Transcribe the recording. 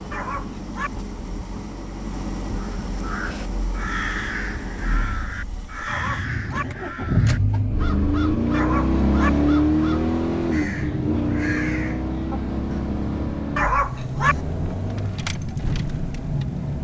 (no speech)